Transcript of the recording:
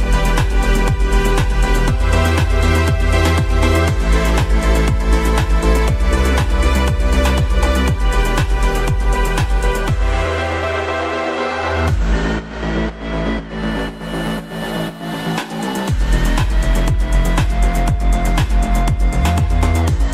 (no speech)